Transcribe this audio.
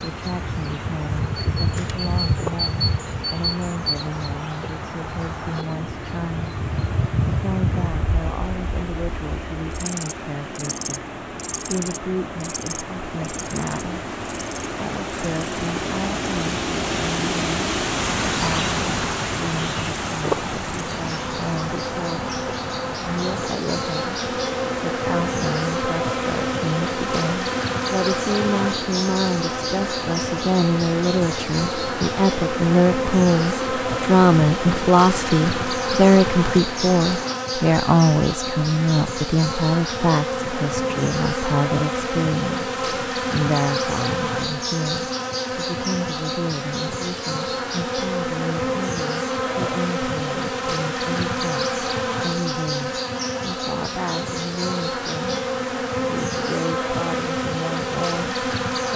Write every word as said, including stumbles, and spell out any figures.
The caption this morning is a bit long today, and it knows every morning it's supposed to be nice trying. Besides that, there are always individuals who retain these characteristics through the greatness and toughness of matter. That was good, and I also need to be and yes, I look at it with outline and textile things again. While the same national mind expressed thus again in their literature, in epic and lyric poems, drama and philosophy, very complete form, they are always coming up with the emphatic facts of history and our private experience, and verifying them here, to begin to reveal the implications and follow the maintaining the influence in any place, anywhere, and far back in the ruined things, these great bodies in their own,